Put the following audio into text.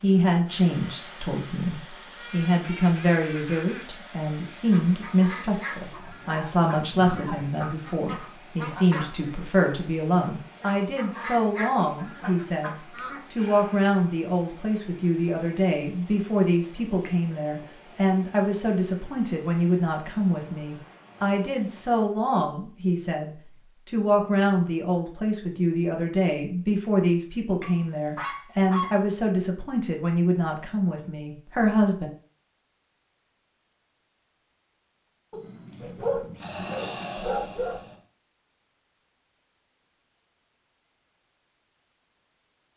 He had changed towards me. He had become very reserved and seemed mistrustful. I saw much less of him than before. He seemed to prefer to be alone. "I did so long," he said, "to walk round the old place with you the other day, before these people came there, and I was so disappointed when you would not come with me." "I did so long," he said, "to walk round the old place with you the other day, before these people came there, and I was so disappointed when you would not come with me." Her husband.